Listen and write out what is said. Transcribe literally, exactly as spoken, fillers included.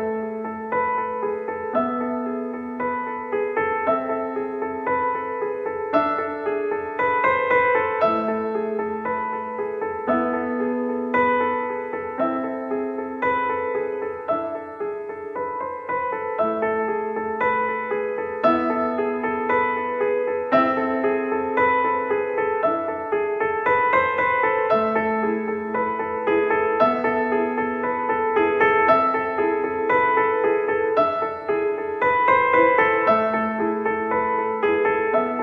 (no speech)